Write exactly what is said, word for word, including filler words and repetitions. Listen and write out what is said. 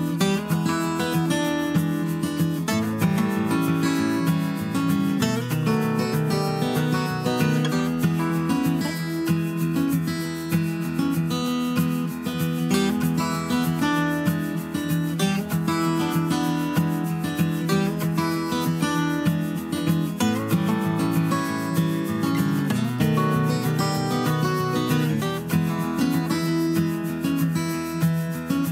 (no speech)